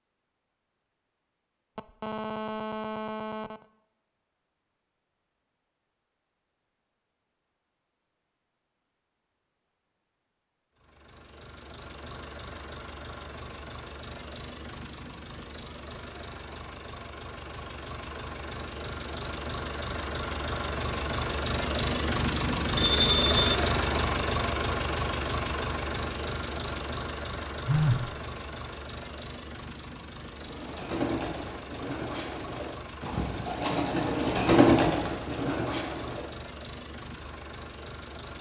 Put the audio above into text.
(no speech)